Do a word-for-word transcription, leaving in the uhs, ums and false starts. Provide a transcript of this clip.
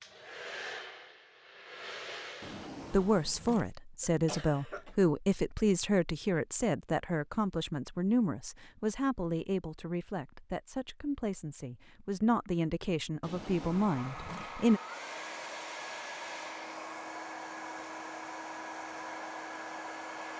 "The worse for it," said Isabel, who, if it pleased her to hear it said that her accomplishments were numerous, was happily able to reflect that such complacency was not the indication of a feeble mind. In